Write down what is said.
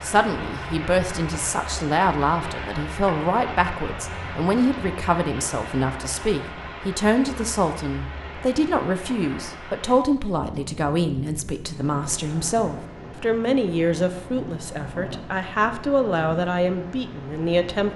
Suddenly, he burst into such loud laughter that he fell right backwards, and when he had recovered himself enough to speak, he turned to the Sultan. They did not refuse, but told him politely to go in and speak to the master himself. After many years of fruitless effort, I have to allow that I am beaten in the attempt